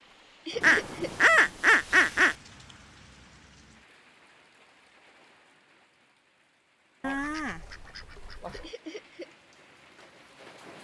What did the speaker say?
(no speech)